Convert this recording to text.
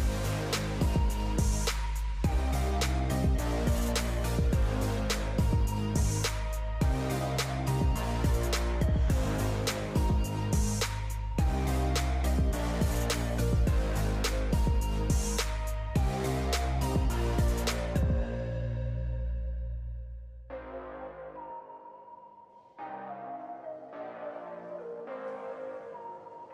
(no speech)